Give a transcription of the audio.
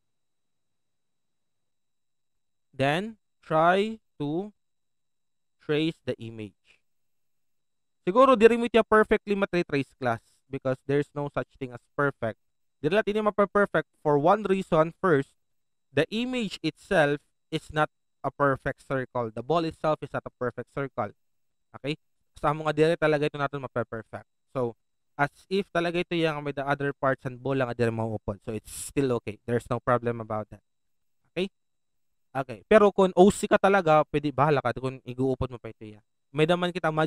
Then, try to trace the image. Siguro, diri mo siya perfectly matrace class because there's no such thing as perfect. Diri natin niya mapa-perfect for one reason. First, the image itself is not a perfect circle. The ball itself is not a perfect circle. Okay? Sa mga diri talaga ito natin mapa-perfect. So, as if talaga ito yung may the other parts and ball lang diri mauupod. So, it's still okay. There's no problem about that. Okay? Okay. Pero kung OC ka talaga, pwede bahala ka kung iguupod mo pa ito yan. May naman kita